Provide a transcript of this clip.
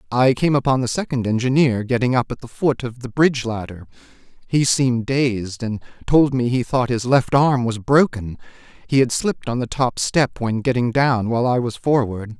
I came upon the second engineer getting up at the foot of the bridge ladder. He seemed dazed and told me he thought his left arm was broken. He had slipped on the top step when getting down while I was forward.